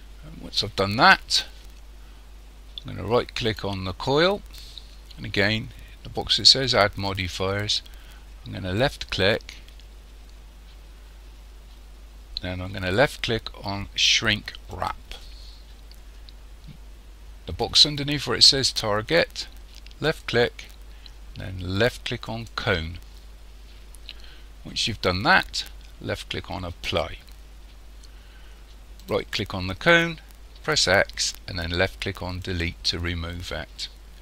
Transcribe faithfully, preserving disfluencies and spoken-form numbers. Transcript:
And once I've done that, I'm going to right click on the coil, and again in the box it says add modifiers. I'm going to left click, then I'm going to left click on shrink wrap. The box underneath where it says target, left click, then left click on cone. Once you've done that, left click on apply. Right click on the cone, press X, and then left click on delete to remove it.